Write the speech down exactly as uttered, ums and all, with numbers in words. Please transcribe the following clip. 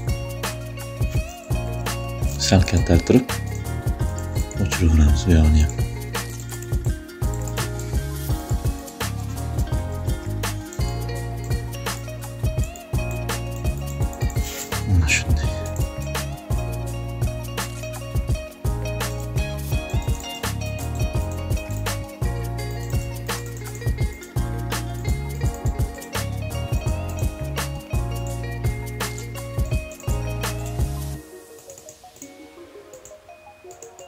salkentaytirib o'chiraveramiz bu yog'ini ham. Mana shunday.